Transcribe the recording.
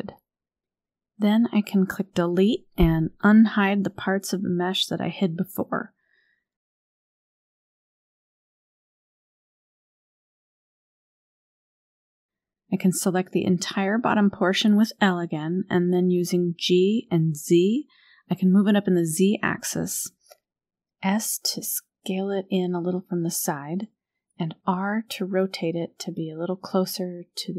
Then I can click delete and unhide the parts of the mesh that I hid before. I can select the entire bottom portion with L again, and then using G and Z, I can move it up in the Z axis, S to scale it in a little from the side, and R to rotate it to be a little closer to